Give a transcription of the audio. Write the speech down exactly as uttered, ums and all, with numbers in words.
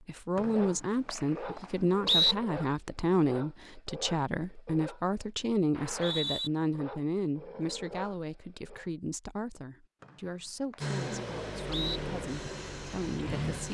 If Roland was absent, he could not have had half the town in to chatter, and if Arthur Channing asserted that none had been in, Mister Galloway could give credence to Arthur. You are so curious about this from my cousin, telling me that the